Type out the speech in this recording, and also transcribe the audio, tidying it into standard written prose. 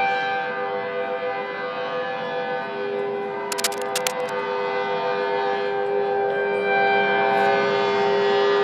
(no speech)